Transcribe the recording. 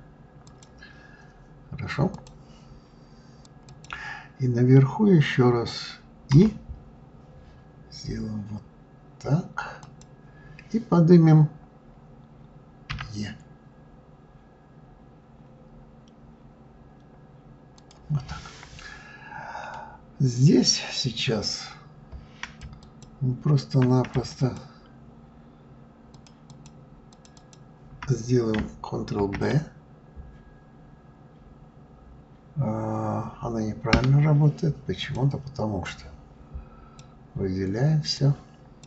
Хорошо. И наверху еще раз И. Сделаем вот так. И поднимем Е. Вот так. Здесь сейчас мы просто-напросто сделаем Ctrl-B. Она неправильно работает. Почему-то потому что выделяем все.